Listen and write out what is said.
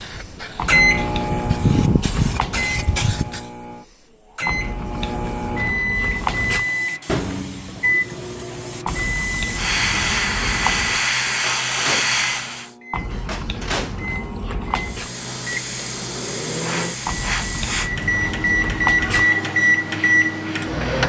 (no speech)